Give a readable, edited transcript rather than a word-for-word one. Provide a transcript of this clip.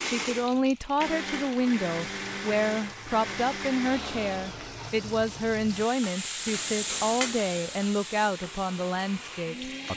She could only totter to the window, where, propped up in her chair, it was her enjoyment to sit all day and look out upon the landscape.